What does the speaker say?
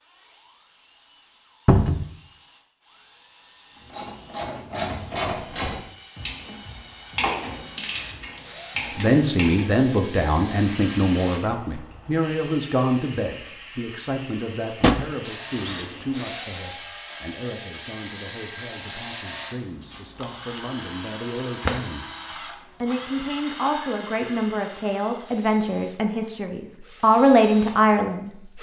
Then see me, then look down, and think no more about me. Muriel has gone to bed. The excitement of that terrible scene was too much for her, and Eric has gone to the hotel to pack his things to start for London by the early train. And it contains also a great number of tales, adventures, and histories, all relating to Ireland.